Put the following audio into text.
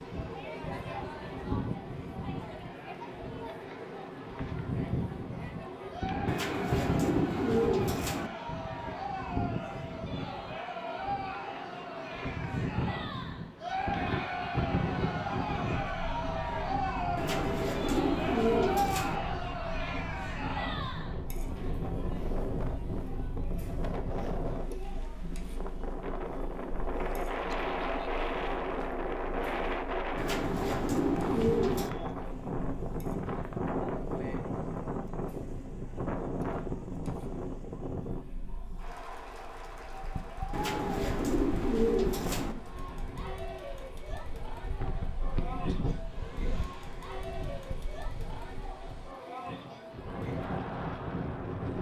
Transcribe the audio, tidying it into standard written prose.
(no speech)